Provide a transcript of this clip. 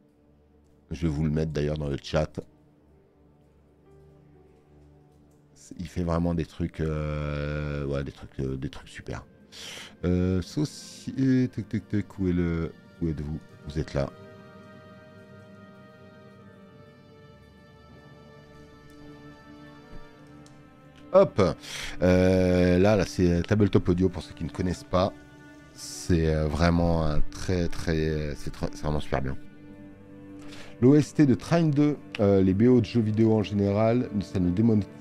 Je vais vous le mettre d'ailleurs dans le chat. Il fait vraiment des trucs, ouais, des trucs super. Société, où êtes-vous? Vous êtes là. Hop, là c'est Tabletop Audio pour ceux qui ne connaissent pas. C'est vraiment un c'est vraiment super bien. L'OST de Trine 2, les BO de jeux vidéo en général, ça ne démonétise